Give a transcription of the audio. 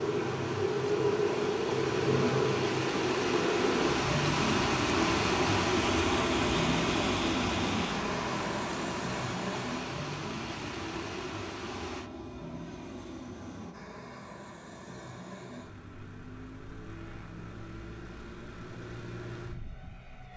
(no speech)